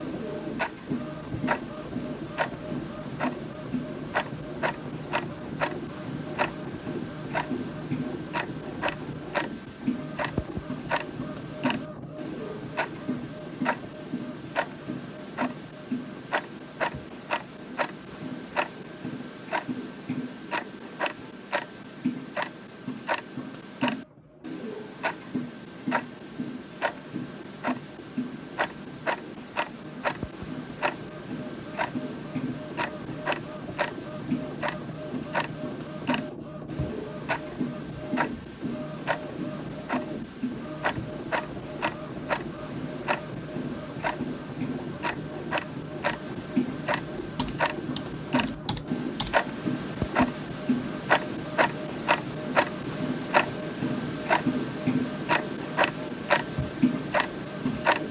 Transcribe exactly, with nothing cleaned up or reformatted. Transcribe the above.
(no speech)